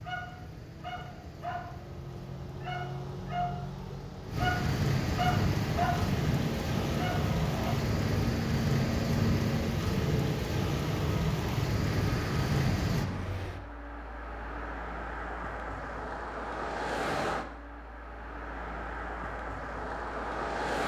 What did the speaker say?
(no speech)